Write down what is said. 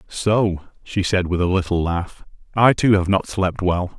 "So," she said with a little laugh, "I too have not slept well.